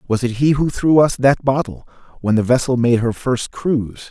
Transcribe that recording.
Was it he who threw us that bottle when the vessel made her first cruise?